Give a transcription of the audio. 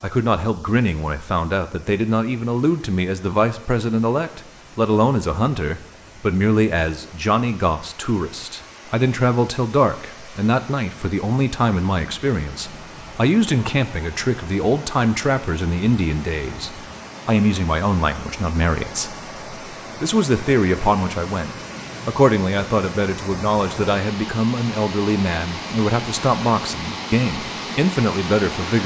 I could not help grinning when I found out that they did not even allude to me as the Vice President-elect, let alone as a hunter, but merely as Johnny Goss Tourist. I then traveled till dark, and that night, for the only time in my experience, I used in camping a trick of the old-time trappers in the Indian days. I am using my own language, not Marriott's. This was the theory upon which I went. Accordingly, I thought it better to acknowledge that I had become an elderly man and would have to stop boxing. Game. Infinitely better for vigor.